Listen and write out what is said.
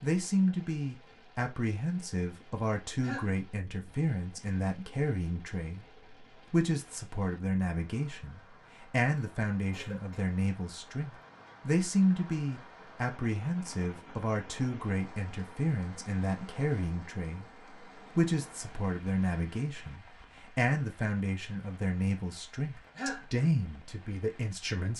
They seem to be apprehensive of our too great interference in that carrying trade, which is the support of their navigation, and the foundation of their naval strength. They seem to be apprehensive of our too great interference in that carrying trade, which is the support of their navigation, and the foundation of their naval strength, deign to be the instruments